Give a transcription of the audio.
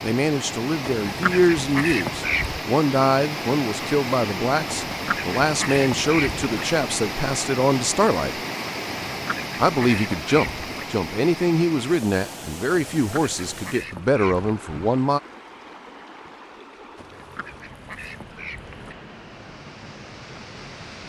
They managed to live there years and years. One died, one was killed by the blacks. The last man showed it to the chaps that passed it on to Starlight. I believe he could jump anything he was ridden at, and very few horses could get the better of him for 1 mile.